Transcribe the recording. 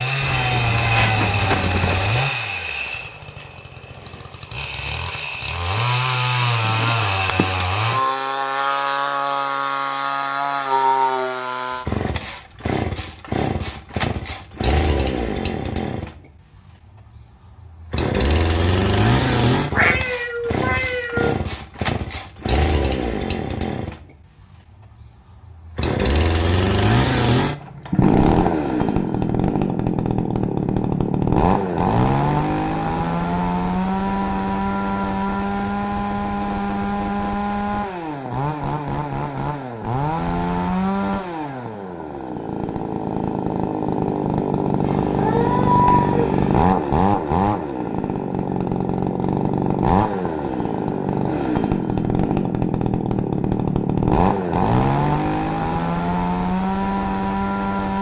(no speech)